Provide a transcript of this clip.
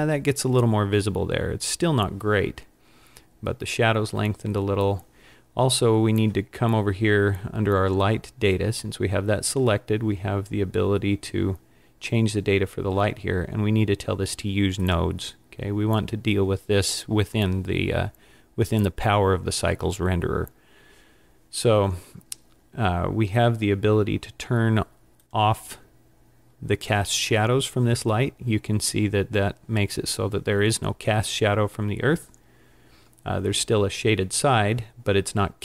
that gets a little more visible there. It's still not great, but the shadow's lengthened a little. Also, we need to come over here under our light data. Since we have that selected, we have the ability to change the data for the light here, and we need to tell this to use nodes. Okay, we want to deal with this within the power of the cycles renderer. So we have the ability to turn off the cast shadows from this light. You can see that that makes it so that there is no cast shadow from the Earth. There's still a shaded side, but it's not